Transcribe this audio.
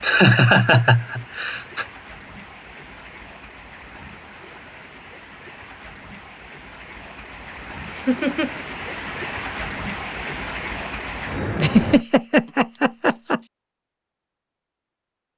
(no speech)